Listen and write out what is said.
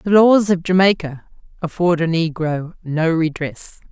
The laws of Jamaica afford a Negro no redress.